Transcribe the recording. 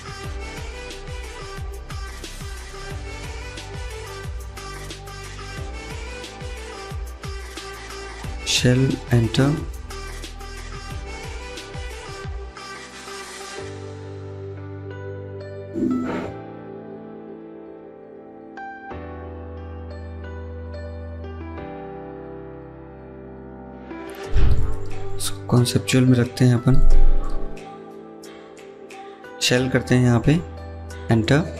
shall enter, conceptual में रखते हैं अपन, शेल करते हैं यहाँ पे एंटर,